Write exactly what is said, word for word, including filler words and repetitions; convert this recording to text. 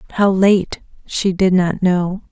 How late, she did not know.